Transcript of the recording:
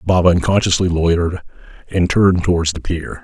Baba unconsciously loitered and turned towards the pier.